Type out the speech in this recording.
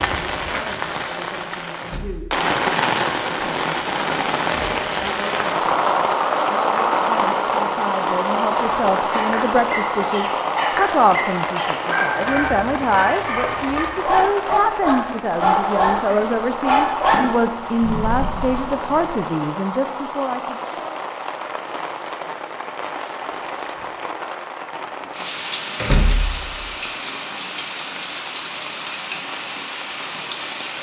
To one of the breakfast dishes, cut off from decent society and family ties. What do you suppose happens to thousands of young fellows overseas? He was in the last stages of heart disease, and just before I could show...